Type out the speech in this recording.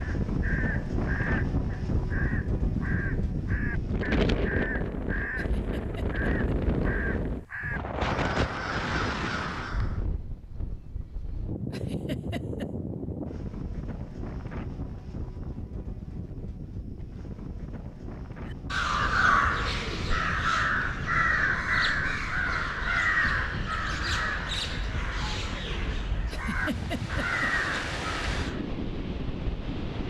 (no speech)